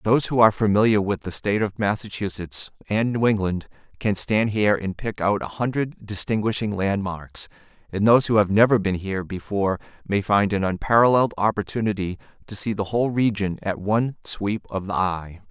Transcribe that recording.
Those who are familiar with the state of Massachusetts and New England can stand here and pick out 100 distinguishing landmarks, and those who have never been here before may find an unparalleled opportunity to see the whole region at one sweep of the eye.